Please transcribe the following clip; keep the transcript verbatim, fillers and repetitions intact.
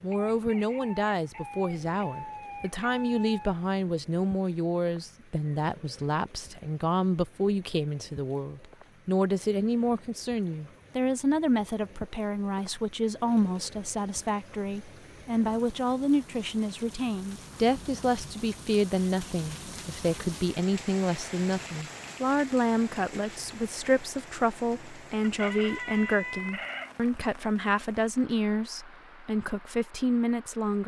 Moreover, no one dies before his hour. The time you leave behind was no more yours than that was lapsed and gone before you came into the world. Nor does it any more concern you. There is another method of preparing rice which is almost as satisfactory, and by which all the nutrition is retained. Death is less to be feared than nothing, if there could be anything less than nothing. Lard lamb cutlets with strips of truffle, anchovy, and gherkin, cut from half a dozen ears, and cook fifteen minutes longer.